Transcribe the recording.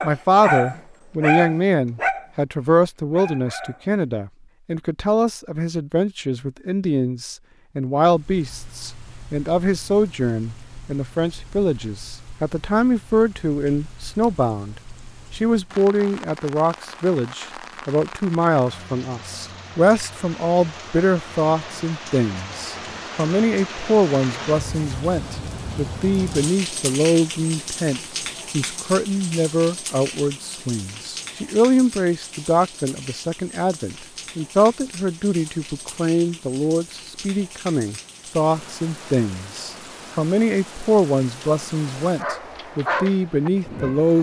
My father, when a young man, had traversed the wilderness to Canada, and could tell us of his adventures with Indians and wild beasts, and of his sojourn in the French villages. At the time referred to in Snowbound, she was boarding at the Rocks village about 2 miles from us. Rest from all bitter thoughts and things. How many a poor one's blessings went with thee beneath the low green tent, whose curtain never outward swings. She early embraced the doctrine of the Second Advent, and felt it her duty to proclaim the Lord's speedy coming, thoughts and things. How many a poor one's blessings went with thee beneath the low